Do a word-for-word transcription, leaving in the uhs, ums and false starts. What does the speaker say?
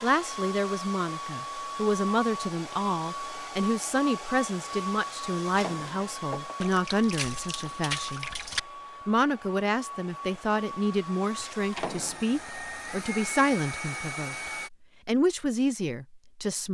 Lastly, there was Monica, who was a mother to them all, and whose sunny presence did much to enliven the household, to knock under in such a fashion. Monica would ask them if they thought it needed more strength to speak or to be silent when provoked, and which was easier, to smile